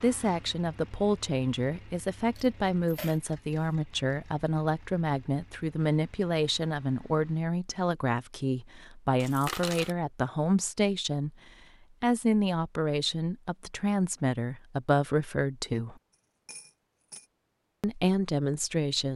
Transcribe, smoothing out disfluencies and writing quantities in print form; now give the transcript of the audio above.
This action of the pole changer is affected by movements of the armature of an electromagnet through the manipulation of an ordinary telegraph key by an operator at the home station, as in the operation of the transmitter above referred to. And demonstration.